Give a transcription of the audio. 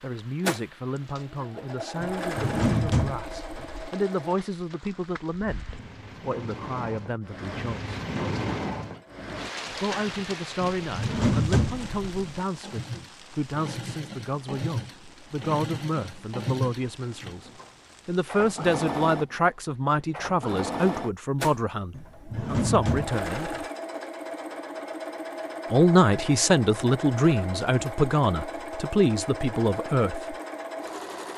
There is music for Limpang Tong in the sounds of the green of grass, and in the voices of the people that lament, or in the cry of them that rejoice. Go out into the starry night, and Limpang Tong will dance with you, who danced since the gods were young, the god of mirth and of melodious minstrels. In the first desert lie the tracks of mighty travellers outward from Bodrahan, and some returning. All night he sendeth little dreams out of Pagana, to please the people of earth.